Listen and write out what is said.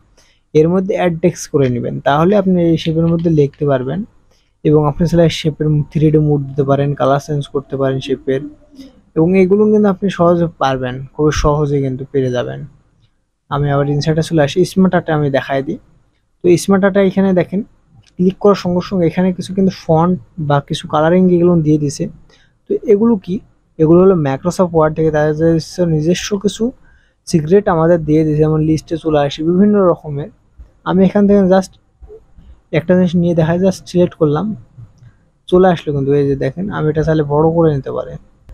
এর মধ্যে add text করে নেবেন, তাহলে আপনি এই শেপের মধ্যে লিখতে পারবেন। এবং আপনি চাইলে শেপের 3D মোড দিতে পারেন, কালার চেঞ্জ করতে পারেন শেপের, এবং এগুলো কিন্তু আপনি সহজে পারবেন, খুব সহজে কিন্তু পেরে যাবেন। আমি আবার ইনসার্টে চলে আসি, স্মার্ট আর্টে আমি দেখাই দিই। তো স্মার্ট আর্টে এখানে দেখেন ক্লিক করার সঙ্গে সঙ্গে এখানে কিছু কিন্তু ফন্ট বা কিছু কালারিং এগুলো দিয়ে দিছে। তো এগুলো কি, এগুলো হলো মাইক্রোসফট ওয়ার্ড থেকে তাদের নিজস্ব কিছু সিক্রেট আমাদের দিয়ে দিয়েছে, যেমন লিস্টে চলে আসে বিভিন্ন রকমের। আমি এখান থেকে জাস্ট একটা জিনিস নিয়ে দেখাই, জাস্ট সিলেক্ট করলাম, চলে আসলো কিন্তু এই যে দেখেন। আমি এটা চাইলে বড় করে নিতে পারি,